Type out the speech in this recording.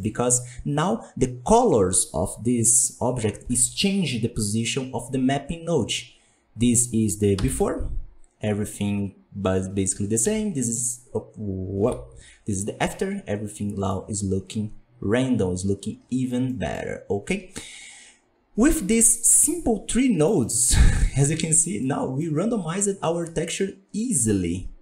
because now the colors of this object is changing the position of the mapping node. This is the before, everything but basically the same. This is this is the after, everything now is looking random, is looking even better. Okay, with these simple 3 nodes, as you can see now, we randomized our texture easily.